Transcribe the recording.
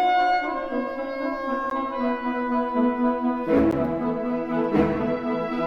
(no speech)